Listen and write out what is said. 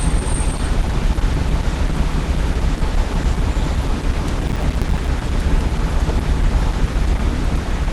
(no speech)